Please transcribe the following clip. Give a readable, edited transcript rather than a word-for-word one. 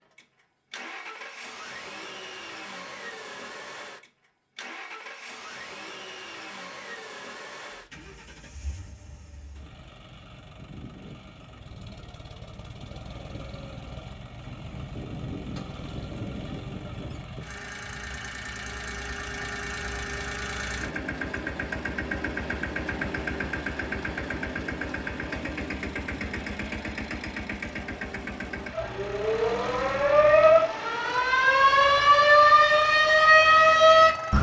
(no speech)